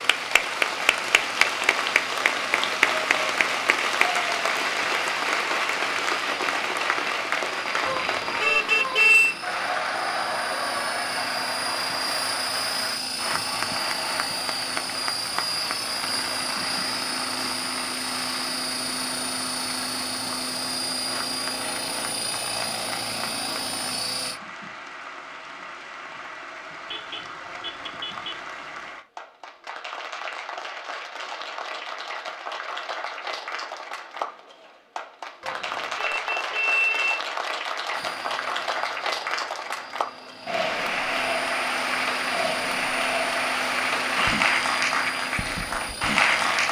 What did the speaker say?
(no speech)